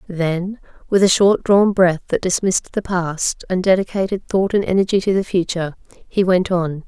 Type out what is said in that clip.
Then, with a short-drawn breath that dismissed the past and dedicated thought and energy to the future, he went on,